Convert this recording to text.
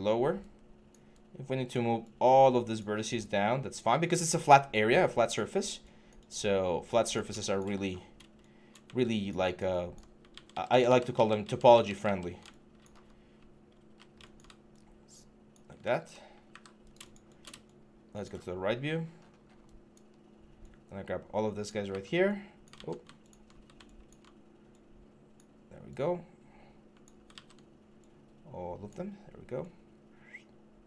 lower. If we need to move all of these vertices down, that's fine because it's a flat area, a flat surface. So flat surfaces are really like, I like to call them topology friendly. Like that. Let's go to the right view. And I grab all of these guys right here. Oh. There we go. All of them. There we go.